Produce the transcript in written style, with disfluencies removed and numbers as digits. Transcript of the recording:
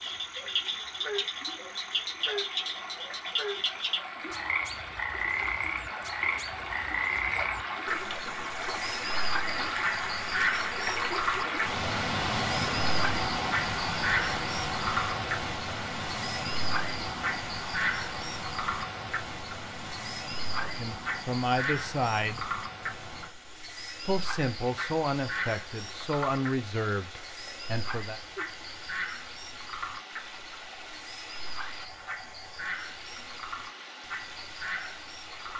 From either side, so simple, so unaffected, so unreserved, and for that